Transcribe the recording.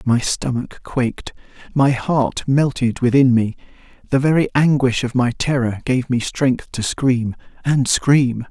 My stomach quaked. My heart melted within me. The very anguish of my terror gave me strength to scream, and scream.